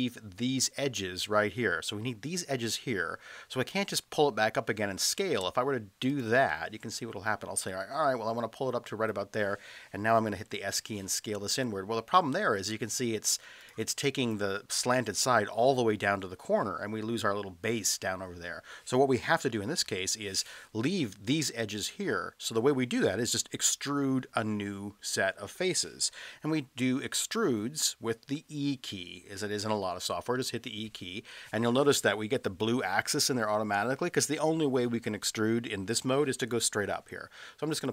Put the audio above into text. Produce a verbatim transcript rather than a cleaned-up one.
these edges right here. So we need these edges here. So I can't just pull it back up again and scale. If I were to do that, you can see what will happen. I'll say, all right, all right, well, I want to pull it up to right about there, and now I'm going to hit the S key and scale this inward. Well, the problem there is you can see it's it's taking the slanted side all the way down to the corner, and we lose our little base down over there. So what we have to do in this case is leave these edges here. So the way we do that is just extrude a new set of faces. And we do extrudes with the E key, as it is in a lot of software. Just hit the E key, and you'll notice that we get the blue axis in there automatically, because the only way we can extrude in this mode is to go straight up here. So I'm just going to